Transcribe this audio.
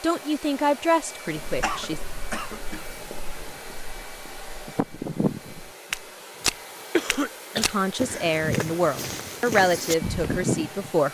Don't you think I've dressed pretty quick? She unconscious air in the world. Her relative took her seat before her.